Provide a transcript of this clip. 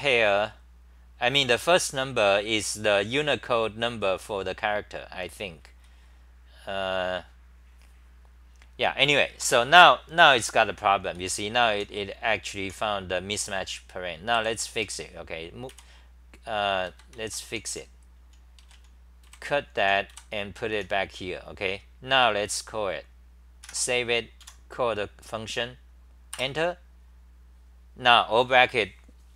here, I mean the first number is the Unicode number for the character, I think. Yeah, anyway, so now it's got a problem. You see, now it actually found the mismatch parent. Now let's fix it. Okay, let's fix it. Cut that and put it back here. Okay, now let's call it. Save it, call the function, enter. Now O bracket